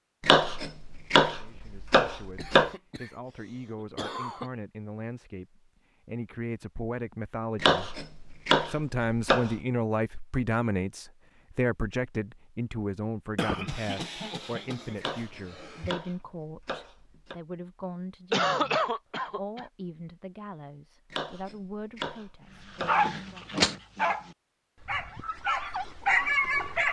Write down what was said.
His alter egos are incarnate in the landscape, and he creates a poetic mythology. Sometimes, when the inner life predominates, they are projected into his own forgotten past or infinite future. They've been caught. They would have gone to jail, or even to the gallows, without a word of protest.